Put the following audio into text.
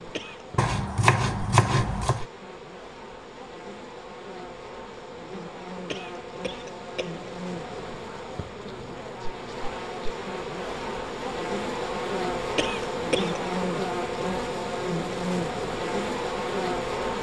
(no speech)